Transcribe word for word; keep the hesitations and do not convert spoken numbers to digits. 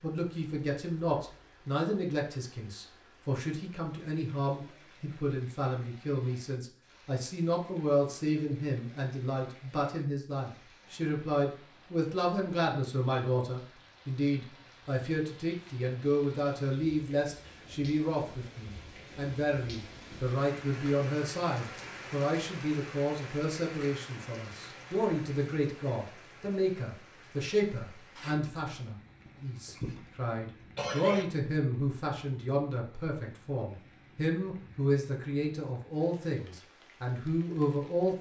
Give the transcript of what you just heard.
But look ye forget him not, neither neglect his case. For should he come to any harm, he could infallibly kill me, since I see not the world save in him, and delight but in his life." She replied, "With love and gladness, O my daughter. Indeed, I fear to take thee and go without her leave, lest she be wroth with me. And verily the right would be on her side, for I should be the cause of her separation from us. Glory to the great God, the Maker, the Shaper, and Fashioner." Ys cried, "Glory to him who fashioned yonder perfect form, him who is the creator of all things, and who over all